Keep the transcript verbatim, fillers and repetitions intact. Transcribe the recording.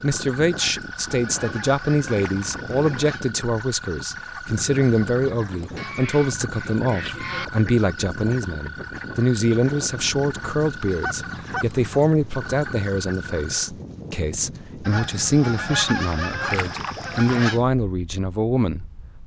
Mister Veitch states that the Japanese ladies all objected to our whiskers, considering them very ugly, and told us to cut them off and be like Japanese men. The New Zealanders have short, curled beards, yet they formerly plucked out the hairs on the face, case in which a single efficient mama occurred in the inguinal region of a woman.